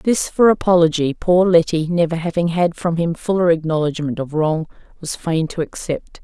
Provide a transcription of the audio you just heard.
This for apology poor Letty, never having had from him fuller acknowledgment of wrong, was fain to accept.